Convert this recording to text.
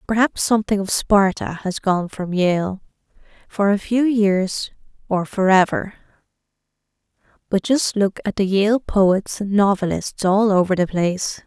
Perhaps something of Sparta has gone from Yale, for a few years or forever. But just look at the Yale poets and novelists all over the place.